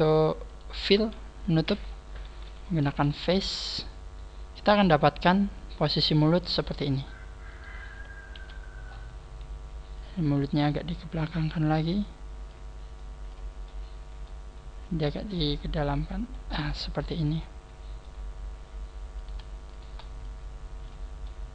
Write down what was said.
Untuk fill menutup menggunakan face, kita akan dapatkan posisi mulut seperti ini. Mulutnya agak dikebelakangkan lagi, dia agak dikedalamkan, seperti ini.